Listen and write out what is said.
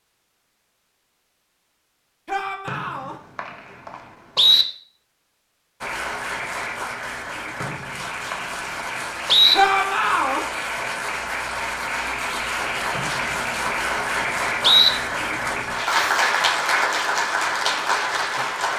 (no speech)